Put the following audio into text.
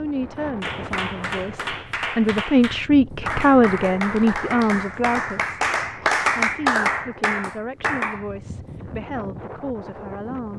Only turned at the sound of his voice, and with a faint shriek cowered again beneath the arms of Glaucus. And he, looking in the direction of the voice, beheld the cause of her alarm.